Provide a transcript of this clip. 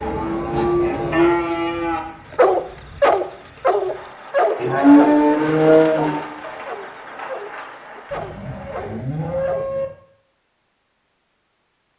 (no speech)